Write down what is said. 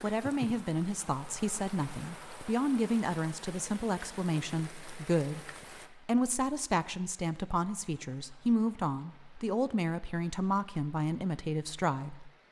Whatever may have been in his thoughts, he said nothing, beyond giving utterance to the simple exclamation, "Good." And with satisfaction stamped upon his features, he moved on, the old mare appearing to mock him by an imitative stride.